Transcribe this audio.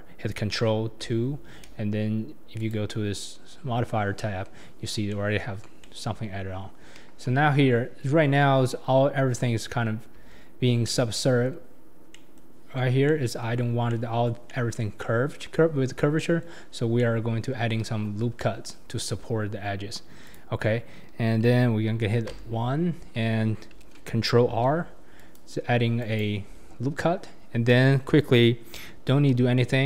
hit Control 2, and then if you go to this modifier tab, you see you already have something added on. So now here, right now, everything is kind of being subserved. Right here is I don't want everything curved with curvature, so we are going to adding some loop cuts to support the edges. Okay, and then we're gonna hit 1 and Control R, so adding a loop cut, and then quickly, don't need to do anything.